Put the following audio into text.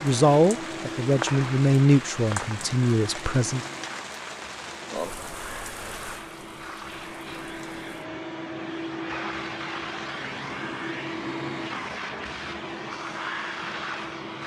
Resolve that the regiment remain neutral and continue its present.